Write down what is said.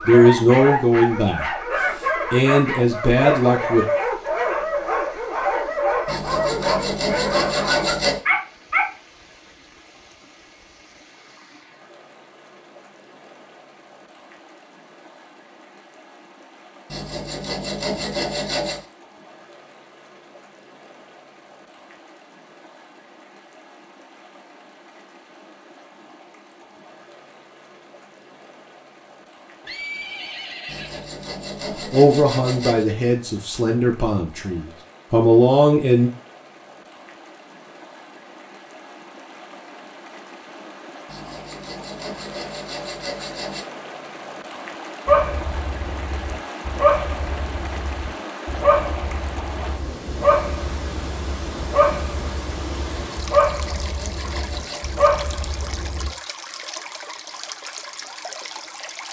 There is no going back. And as bad luck would... overhung by the heads of slender palm trees. Come along and...